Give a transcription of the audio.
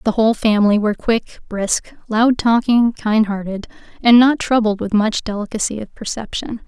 The whole family were quick, brisk, loud-talking, kind-hearted, and not troubled with much delicacy of perception.